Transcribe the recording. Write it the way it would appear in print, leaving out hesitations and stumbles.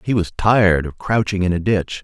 He was tired of crouching in a ditch,